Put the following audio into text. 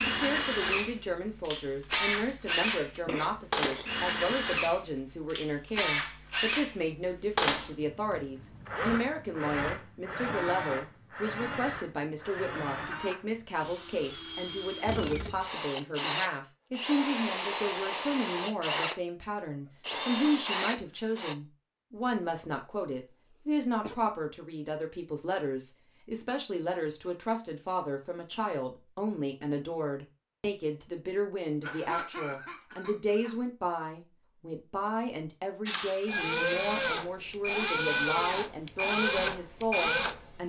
He cared for the wounded German soldiers and nursed a number of German officers, as well as the Belgians who were in her care, but this made no difference to the authorities. An American lawyer, Mr. DeLever, was requested by Mr. Whitlock to take Miss Cavell's case and do whatever was possible in her behalf. It seemed to him that there were so many more of the same pattern, from whom she might have chosen. One must not quote it. It is not proper to read other people's letters, especially letters to a trusted father from a child only and adored. Naked to the bitter wind of the actual, and the days went by, and every day he knew more and more surely that he had lied and thrown away his soul, and